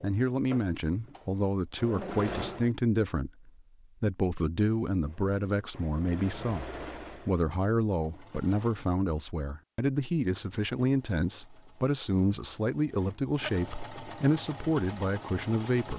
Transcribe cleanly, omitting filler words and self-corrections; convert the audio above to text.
And here let me mention, although the two are quite distinct and different, that both the dew and the bread of Exmoor may be sought, whether high or low, but never found elsewhere. Provided the heat is sufficiently intense, but assumes a slightly elliptical shape and is supported by a cushion of vapor.